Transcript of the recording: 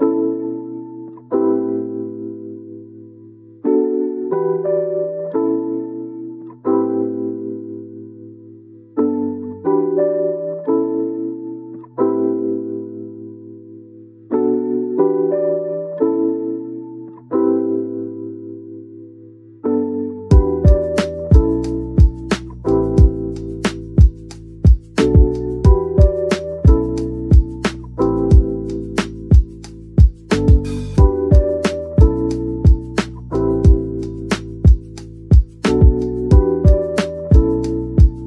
(no speech)